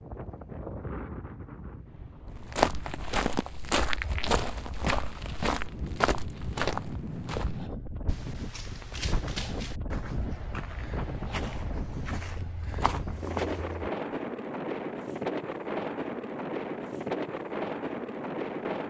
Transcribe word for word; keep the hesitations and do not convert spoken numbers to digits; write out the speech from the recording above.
(no speech)